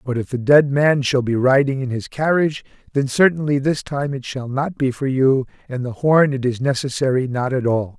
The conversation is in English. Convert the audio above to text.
But if a dead man shall be riding in his carriage, then certainly this time it shall not be for you, and the horn it is necessary not at all.